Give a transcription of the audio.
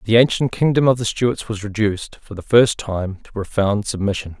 the ancient kingdom of the Stuarts was reduced, for the first time, to profound submission.